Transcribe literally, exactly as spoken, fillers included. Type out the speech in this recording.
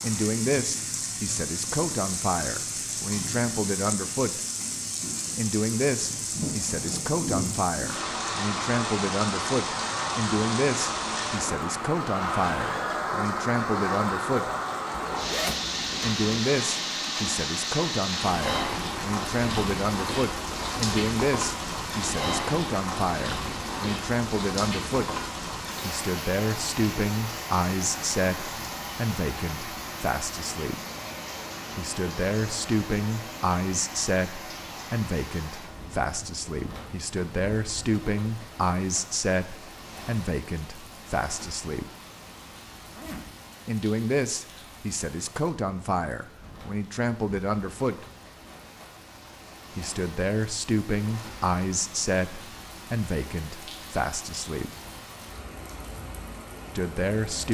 In doing this, he set his coat on fire when he trampled it underfoot. In doing this, he set his coat on fire when he trampled it underfoot. In doing this, he set his coat on fire when he trampled it underfoot. In doing this, he set his coat on fire when he trampled it underfoot. In doing this, he set his coat on fire when he trampled it underfoot. He stood there, stooping, eyes set and vacant, fast asleep. He stood there, stooping, eyes set and vacant, fast asleep. He stood there, stooping, eyes set and vacant, fast asleep. In doing this, he set his coat on fire when he trampled it underfoot. He stood there, stooping, eyes set and vacant, fast asleep. Stood there, stooping.